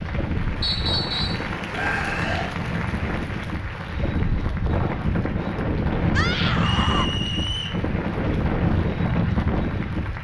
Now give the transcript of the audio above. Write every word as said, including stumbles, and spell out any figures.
(no speech)